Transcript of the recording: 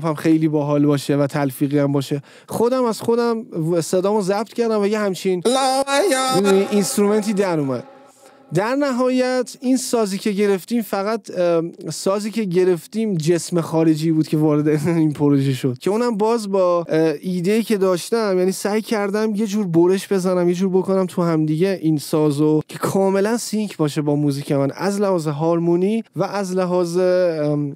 خیلی باحال باشه و تلفیقی هم باشه. خودم از خودم صدامو ضبط کردم و یه همچین اینسترومنتی در اومد. در نهایت این سازی که گرفتیم فقط سازی که گرفتیم جسم خارجی بود که وارد این پروژه شد، که اونم باز با ایده‌ای که داشتم، یعنی سعی کردم یه جور برش بزنم، یه جور بکنم تو هم دیگه این سازو که کاملا سینک باشه با موزیک من، از لحاظ هارمونی و از لحاظ